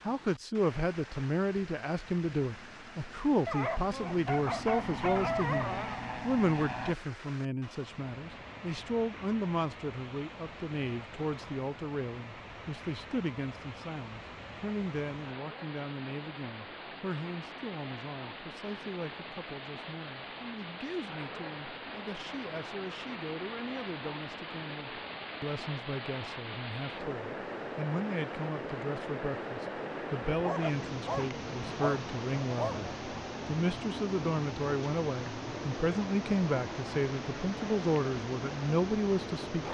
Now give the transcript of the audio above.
How could Sue have had the temerity to ask him to do it? A cruelty possibly to herself as well as to him. Women were different from men in such matters. They strolled undemonstratively up the nave towards the altar railing, which they stood against in silence, turning then and walking down the nave again, her hand still on his arm, precisely like the couple just married. Only gives me to him, like a she-ass or a she-goat or any other domestic animal. Lessons by gaslight and half told, and when they had come up to dress for breakfast, the bell of the entrance gate was heard to ring loudly. The mistress of the dormitory went away, and presently came back to say that the principal's orders were that nobody was to speak